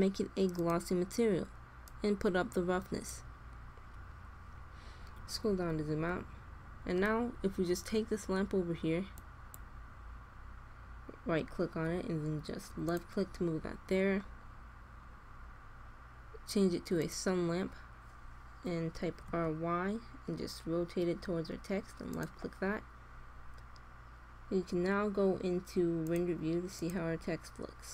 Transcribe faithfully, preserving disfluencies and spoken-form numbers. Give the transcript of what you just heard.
Make it a glossy material and put up the roughness. Scroll down to zoom out. And now if we just take this lamp over here, right click on it and then just left click to move that there. Change it to a sun lamp and type R Y and just rotate it towards our text and left click that. You can now go into render view to see how our text looks.